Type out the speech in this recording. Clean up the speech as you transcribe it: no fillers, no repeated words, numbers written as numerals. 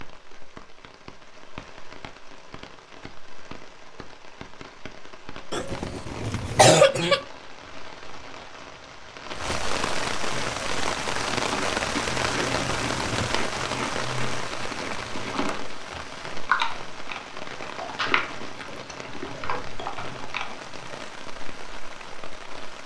(no speech)